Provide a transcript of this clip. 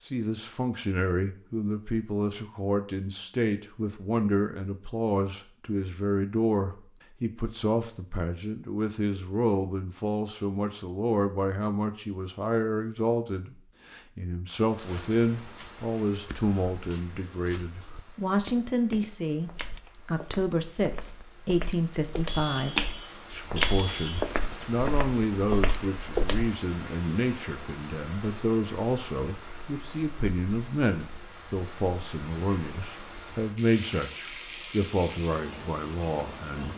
see this functionary, whom the people escort in state with wonder and applause to his very door. He puts off the pageant with his robe and falls so much the lower by how much he was higher exalted. In himself within, all is tumult and degraded. Washington, D.C., October 6, 1855. Proportion. Not only those which reason and nature condemn, but those also which the opinion of men, though false and erroneous, have made such, if authorized by law and